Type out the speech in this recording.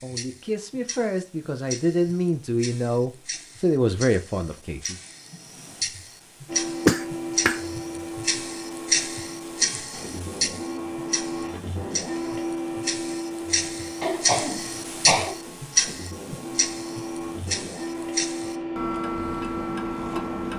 Only kiss me first because I didn't mean to, you know. Philly was very fond of Katie.